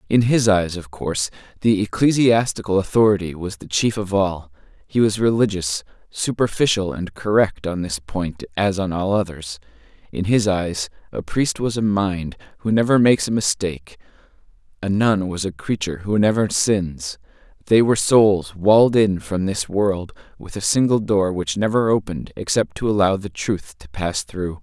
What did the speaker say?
In his eyes, of course, the ecclesiastical authority was the chief of all. He was religious, superficial, and correct on this point as on all others. In his eyes, a priest was a mind who never makes a mistake. A nun was a creature who never sins. They were souls walled in from this world with a single door which never opened except to allow the truth to pass through.